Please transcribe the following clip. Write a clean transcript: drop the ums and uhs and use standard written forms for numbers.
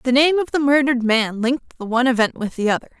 The name of the murdered man linked the one event with the other.